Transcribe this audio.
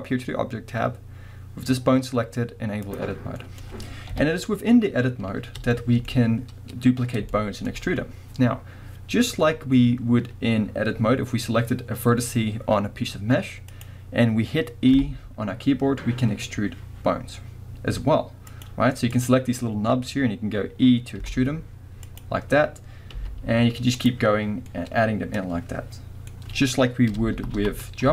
Up here to the Object tab. With this bone selected, enable Edit Mode. And it is within the Edit Mode that we can duplicate bones and extrude them. Now, just like we would in Edit Mode, if we selected a vertex on a piece of mesh and we hit E on our keyboard, we can extrude bones as well, right? So you can select these little nubs here and you can go E to extrude them like that. And you can just keep going and adding them in like that, just like we would with geometry.